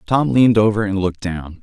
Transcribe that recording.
Tom leaned over and looked down.